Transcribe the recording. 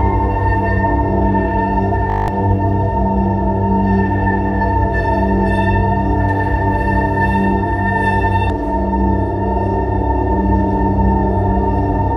(no speech)